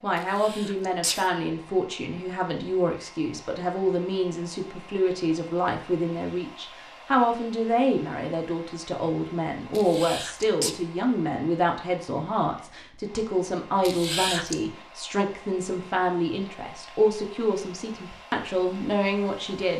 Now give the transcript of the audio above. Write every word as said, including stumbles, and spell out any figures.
Why? How often do men of family and fortune, who haven't your excuse, but have all the means and superfluities of life within their reach, how often do they marry their daughters to old men, or worse still, to young men without heads or hearts, to tickle some idle vanity, strengthen some family interest, or secure some seat in natural, knowing what she did,